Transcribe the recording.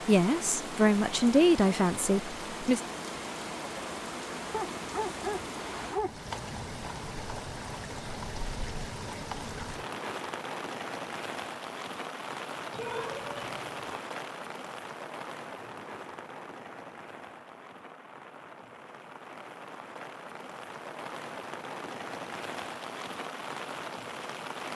Yes, very much indeed, I fancy. Miss...